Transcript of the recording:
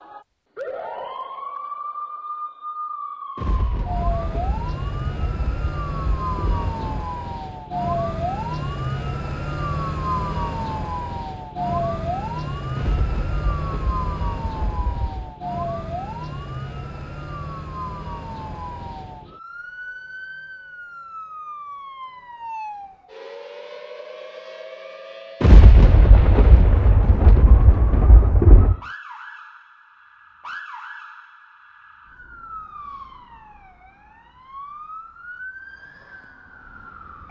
(no speech)